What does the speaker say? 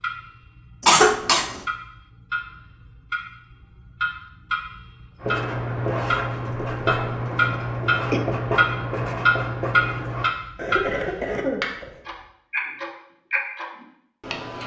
(no speech)